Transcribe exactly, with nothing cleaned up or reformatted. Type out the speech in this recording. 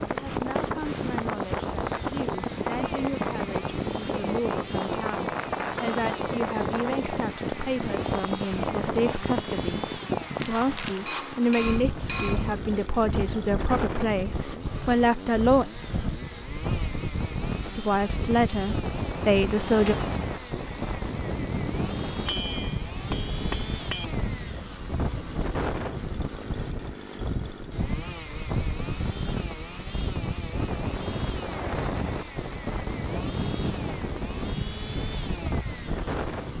It has now come to my knowledge that you, entering your carriage with Mister Luo from town, and that you have even accepted papers from him for safe custody. Wronski and Magnitsky have been deported to their proper place. When left alone, his wife's letter, they, the soldier.